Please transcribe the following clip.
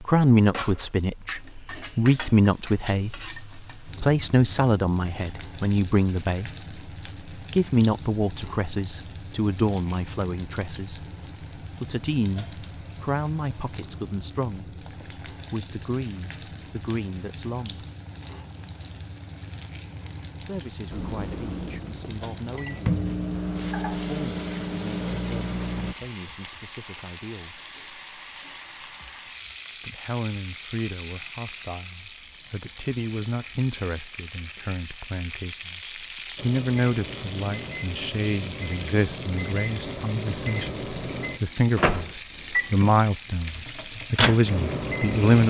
Crown me not with spinach, wreath me not with hay, place no salad on my head when you bring the bay. Give me not the watercresses to adorn my flowing tresses, but at e'en crown my pockets good and strong with the green that's long. Services required of each must involve no injury. All should be made to serve spontaneous and specific ideals. But Helen and Frida were hostile, so that Tibby was not interested in current plantations. He never noticed the lights and shades that exist in the greyest conversation, the fingerposts, the milestones, the collisions, the eliminable